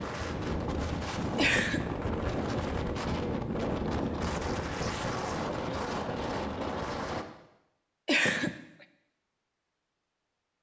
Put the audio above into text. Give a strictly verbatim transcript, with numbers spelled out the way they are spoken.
(no speech)